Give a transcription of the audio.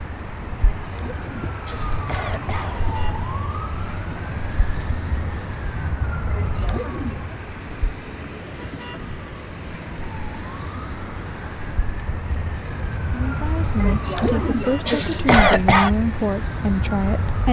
That was nice to take the first opportunity when you're in port and try it.